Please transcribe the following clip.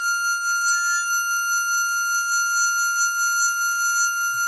(no speech)